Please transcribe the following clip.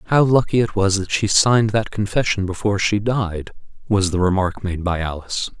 How lucky it was that she signed that confession before she died, was the remark made by Alice.